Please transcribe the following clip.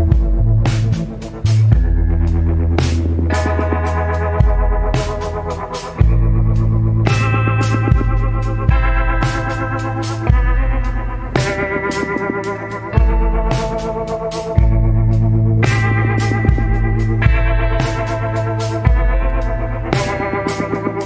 (no speech)